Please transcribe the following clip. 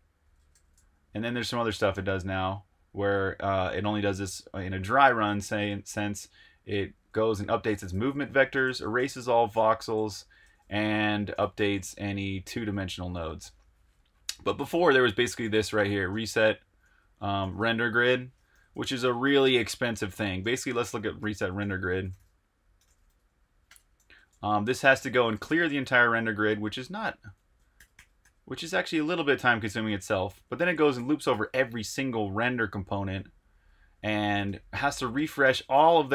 And then there's some other stuff it does now where it only does this in a dry run, since it goes and updates its movement vectors, erases all voxels, and updates any two-dimensional nodes. But before, there was basically this right here, reset render grid, which is a really expensive thing. Basically, let's look at reset render grid. This has to go and clear the entire render grid, which is actually a little bit time consuming itself. But then it goes and loops over every single render component and has to refresh all of